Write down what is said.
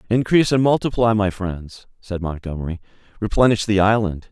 "Increase and multiply, my friends," said Montgomery. "Replenish the island.